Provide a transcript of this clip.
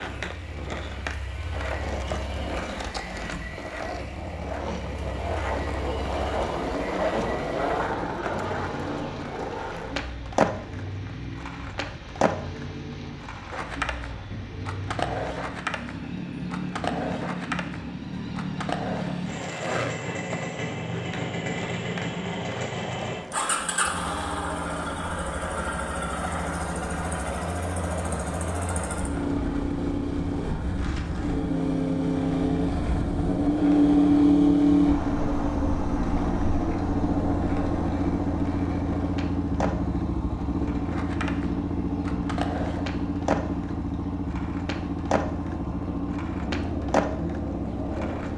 (no speech)